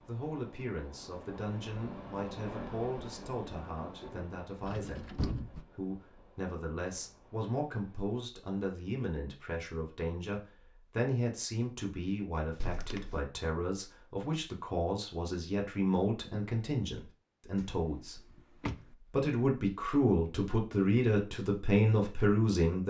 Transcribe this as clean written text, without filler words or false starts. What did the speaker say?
The whole appearance of the dungeon might have appalled a stouter heart than that of Isaac, who, nevertheless, was more composed under the imminent pressure of danger than he had seemed to be while affected by terrors of which the cause was as yet remote and contingent, and toads. But it would be cruel to put the reader to the pain of perusing